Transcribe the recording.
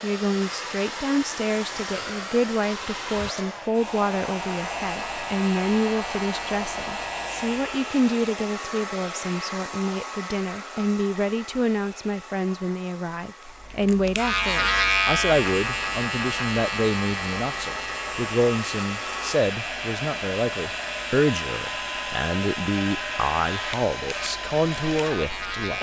You're going straight downstairs to get your good wife to pour some cold water over your head, and then you will finish dressing. See what you can do to get a table of some sort and lay it for dinner, and be ready to announce my friends when they arrive, and wait afterwards." I said I would, on condition that they made me an officer, which Rawlinson said was not very likely. "Urge her, and the eye follows its contour with delight."